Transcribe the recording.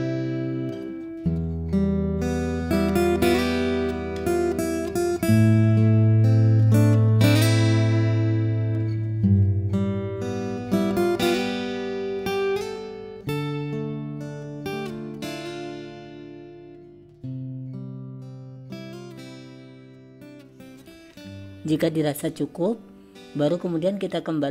Jika dirasa cukup, baru kemudian kita kembali